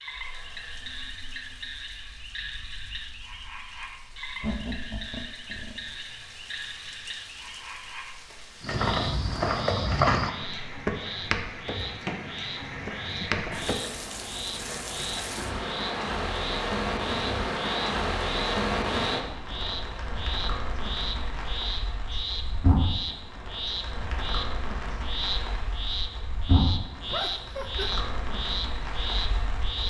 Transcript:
(no speech)